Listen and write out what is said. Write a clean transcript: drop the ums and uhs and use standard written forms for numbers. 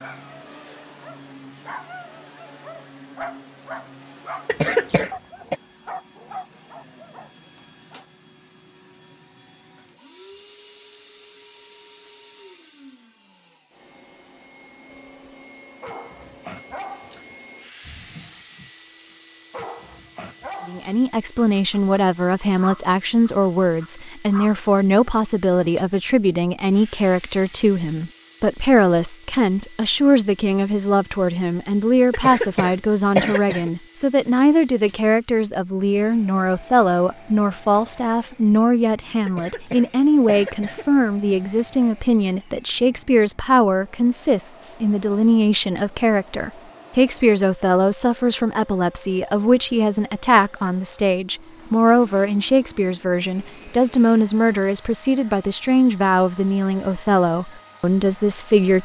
Any explanation whatever of Hamlet's actions or words, and therefore no possibility of attributing any character to him. But Perillus, Kent, assures the king of his love toward him, and Lear, pacified, goes on to Regan, so that neither do the characters of Lear, nor Othello, nor Falstaff, nor yet Hamlet in any way confirm the existing opinion that Shakespeare's power consists in the delineation of character. Shakespeare's Othello suffers from epilepsy, of which he has an attack on the stage. Moreover, in Shakespeare's version, Desdemona's murder is preceded by the strange vow of the kneeling Othello. Does this figure